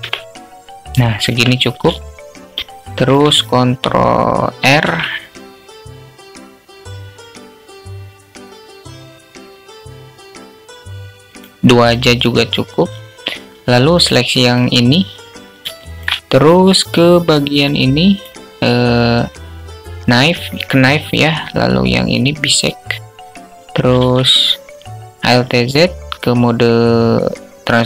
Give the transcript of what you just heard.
Nah, segini cukup. Terus Ctrl R. Dua aja juga cukup. Lalu seleksi yang ini. Terus ke bagian ini knife ya. Lalu yang ini bisect. Terus Alt Z ke mode